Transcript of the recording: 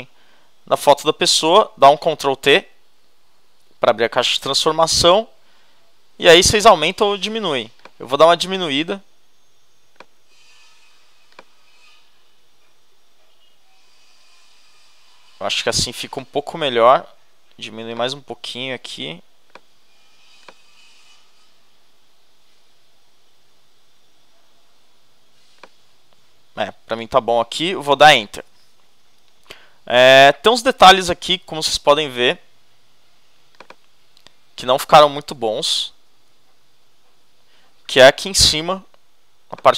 na foto da pessoa, dá um Ctrl T para abrir a caixa de transformação, e aí vocês aumentam ou diminuem. Eu vou dar uma diminuída. Eu acho que assim fica um pouco melhor. Diminui mais um pouquinho aqui. Pra mim tá bom aqui. Eu vou dar Enter. Tem uns detalhes aqui, como vocês podem ver, que não ficaram muito bons. Que é aqui em cima, a parte